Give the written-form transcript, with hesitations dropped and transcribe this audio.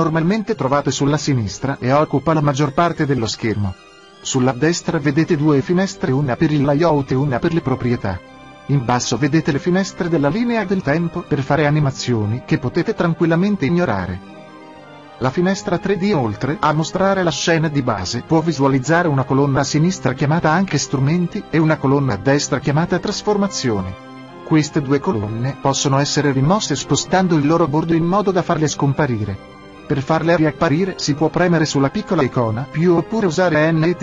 normalmente trovate sulla sinistra e occupa la maggior parte dello schermo. Sulla destra vedete 2 finestre, una per il layout e una per le proprietà. In basso vedete le finestre della linea del tempo per fare animazioni che potete tranquillamente ignorare. La finestra 3D, oltre a mostrare la scena di base, può visualizzare una colonna a sinistra chiamata anche strumenti e una colonna a destra chiamata trasformazioni. Queste 2 colonne possono essere rimosse spostando il loro bordo in modo da farle scomparire. Per farle riapparire si può premere sulla piccola icona più oppure usare NT